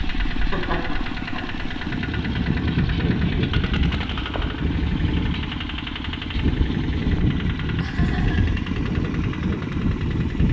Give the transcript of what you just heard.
(no speech)